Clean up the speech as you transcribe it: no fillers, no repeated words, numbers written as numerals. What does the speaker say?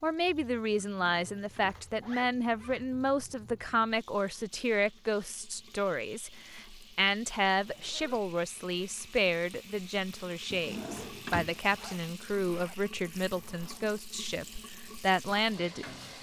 Or maybe the reason lies in the fact that men have written most of the comic or satiric ghost stories, and have chivalrously spared the gentler shades by the captain and crew of Richard Middleton's ghost ship that landed